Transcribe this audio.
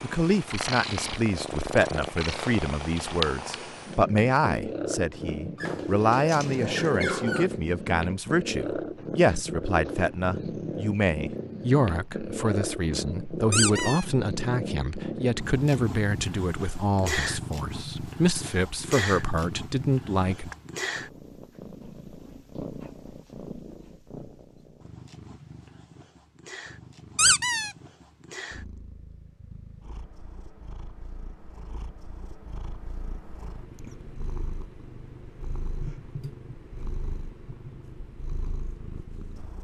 The Caliph was not displeased with Fetnah for the freedom of these words. "But may I," said he, "rely on the assurance you give me of Ghanim's virtue?" "Yes," replied Fetnah, "you may." Yorick, for this reason, though he would often attack him, yet could never bear to do it with all his force. Miss Phipps, for her part, didn't like